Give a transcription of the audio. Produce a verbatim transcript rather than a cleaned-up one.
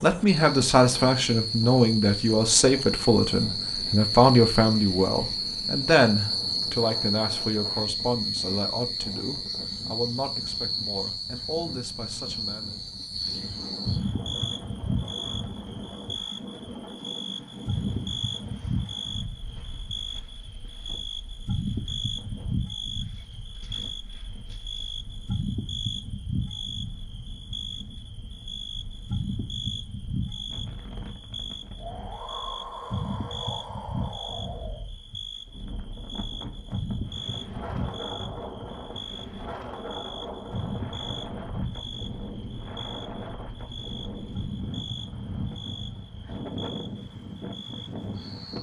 Let me have the satisfaction of knowing that you are safe at Fullerton and have found your family well, and then, till I can ask for your correspondence as I ought to do, I will not expect more, and all this by such a man as...